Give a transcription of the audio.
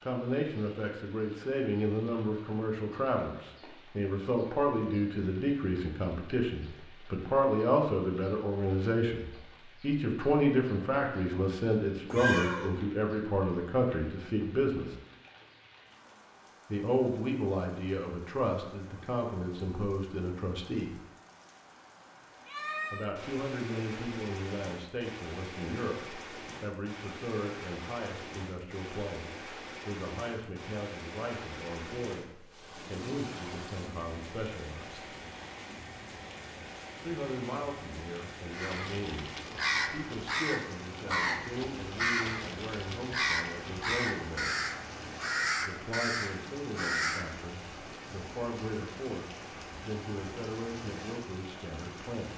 combination affects a great saving in the number of commercial travelers. May result partly due to the decrease in competition, but partly also to better organization. Each of 20 different factories must send its drummers into every part of the country to seek business. The old legal idea of a trust is the confidence imposed in a trustee. About 200 million people in the United States and Western Europe have reached the third and highest industrial plane, with the highest mechanical devices are employed, and industry become highly specialized. 300 miles from here in Lamborghini, people still can be found clean and reading and wearing homespun as a global event. The fly for a single manufacturer is far greater force than to a federation of workers scattered plants.